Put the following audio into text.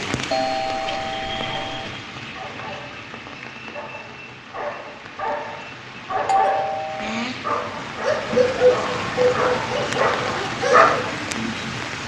(no speech)